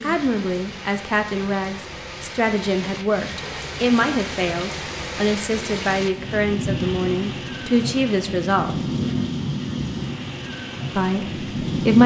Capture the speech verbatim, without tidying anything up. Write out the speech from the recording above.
Admirably as Captain Wragge's stratagem had worked, it might have failed, unassisted by the occurrence of the morning, to achieve this result. But if my